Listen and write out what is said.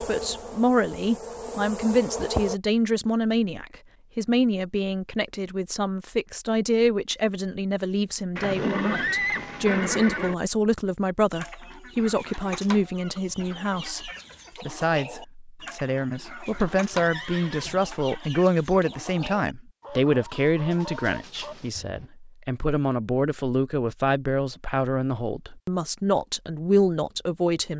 But morally, I'm convinced that he is a dangerous monomaniac, his mania being connected with some fixed idea which evidently never leaves him day or night. During this interval I saw little of my brother. He was occupied in moving into his new house. Besides, said Aramis, what prevents our being distrustful and going aboard at the same time? They would have carried him to Greenwich, he said, and put him on board a felucca with 5 barrels of powder in the hold. Must not and will not avoid him